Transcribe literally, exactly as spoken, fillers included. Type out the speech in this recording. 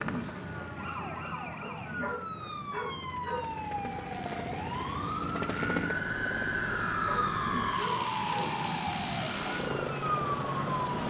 (no speech)